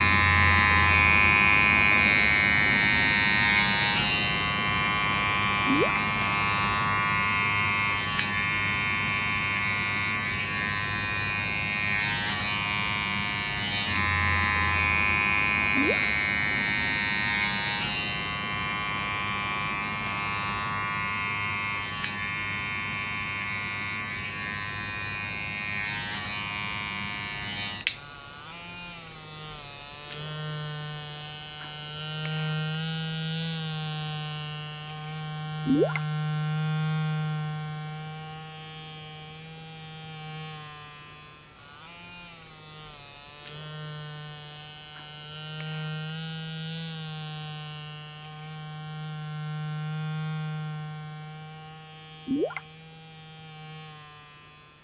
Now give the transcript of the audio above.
(no speech)